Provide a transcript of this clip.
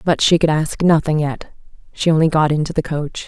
But she could ask nothing yet. She only got into the coach.